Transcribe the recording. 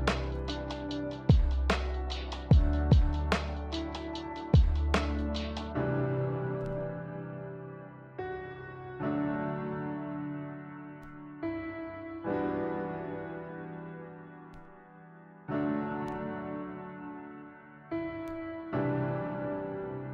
(no speech)